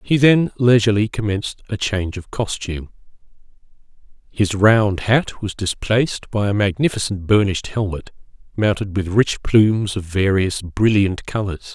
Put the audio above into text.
He then leisurely commenced a change of costume. His round hat was displaced by a magnificent burnished helmet, mounted with rich plumes of various brilliant colours.